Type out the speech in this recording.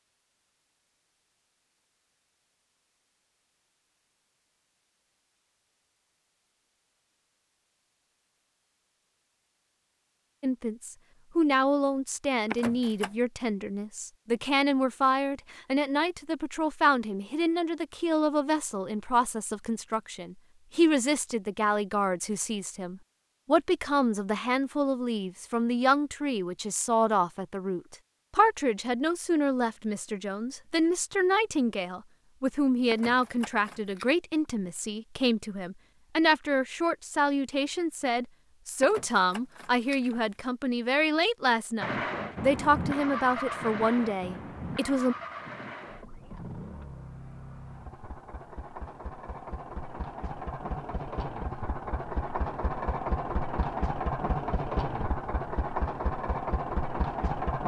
Infants, who now alone stand in need of your tenderness. The cannon were fired, and at night the patrol found him hidden under the keel of a vessel in process of construction. He resisted the galley guards who seized him. What becomes of the handful of leaves from the young tree which is sawed off at the root? Partridge had no sooner left Mr. Jones than Mr. Nightingale, with whom he had now contracted a great intimacy, came to him, and after a short salutation said, "So, Tom, I hear you had company very late last night." They talked to him about it for one day. It was a